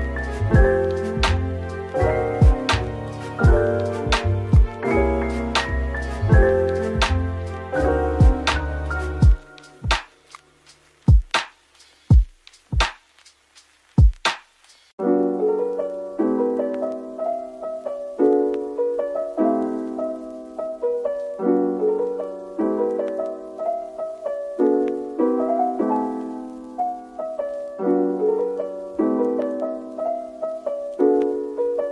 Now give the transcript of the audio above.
(no speech)